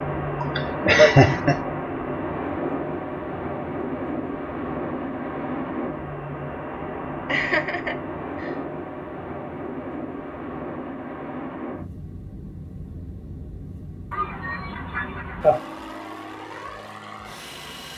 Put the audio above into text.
(no speech)